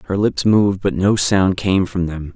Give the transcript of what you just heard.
Her lips moved, but no sound came from them.